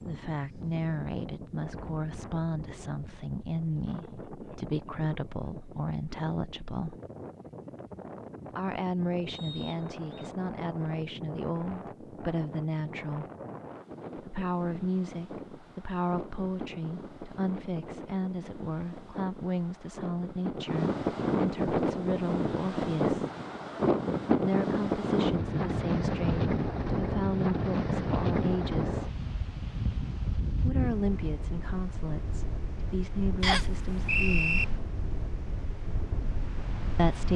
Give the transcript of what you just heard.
The fact narrated must correspond to something in me to be credible or intelligible. Our admiration of the antique is not admiration of the old, but of the natural. The power of music, the power of poetry, to unfix and, as it were, clap wings to solid nature, interprets a riddle of Orpheus. And there are compositions of the same strain to have found in books of all ages. What are Olympiads and consulates to these neighboring systems of being? That